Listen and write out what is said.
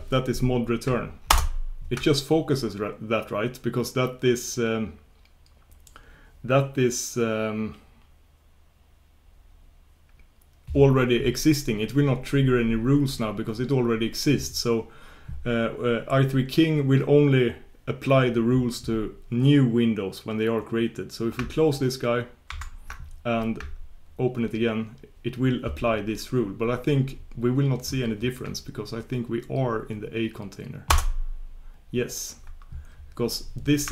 that is mod return. It just focuses that, right? Because that is already existing. It will not trigger any rules now because it already exists. So i3 King will only apply the rules to new windows when they are created. So if we close this guy and open it again, it will apply this rule. But I think we will not see any difference because I think we are in the A container. Yes, because this